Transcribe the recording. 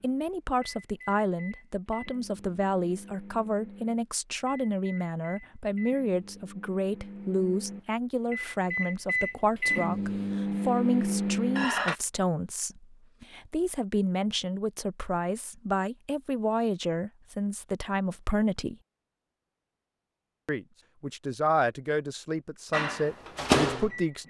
In many parts of the island, the bottoms of the valleys are covered in an extraordinary manner by myriads of great, loose, angular fragments of the quartz rock, forming streams of stones. These have been mentioned with surprise by every voyager since the time of Pernety. Which desire to go to sleep at sunset, which put the